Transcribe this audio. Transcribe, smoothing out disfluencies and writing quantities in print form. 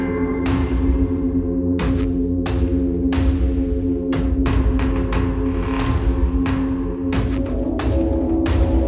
(no speech)